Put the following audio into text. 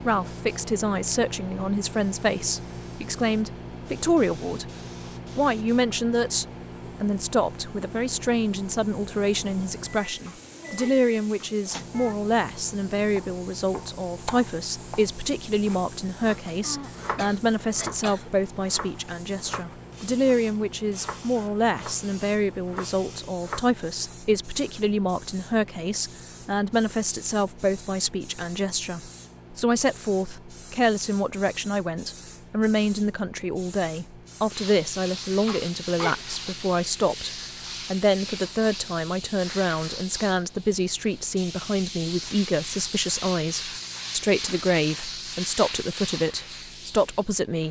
Ralph fixed his eyes searchingly on his friend's face. He exclaimed, "Victoria Ward? Why, you mentioned that—" and then stopped, with a very strange and sudden alteration in his expression. The delirium, which is more or less an invariable result of typhus, is particularly marked in her case, and manifests itself both by speech and gesture. The delirium, which is more or less an invariable result of typhus, is particularly marked in her case, and manifests itself both by speech and gesture. So I set forth, careless in what direction I went, and remained in the country all day. After this I let a longer interval elapse before I stopped, and then for the third time I turned round and scanned the busy street scene behind me with eager, suspicious eyes, straight to the grave, and stopped at the foot of it, stopped opposite me,